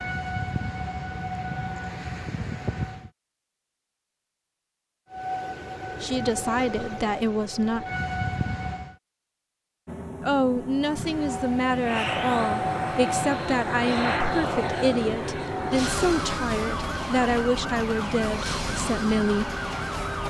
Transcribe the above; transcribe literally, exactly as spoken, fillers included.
She decided that it was not. Oh, nothing is the matter at all, except that I am a perfect idiot, and so tired that I wish I were dead, said Millie.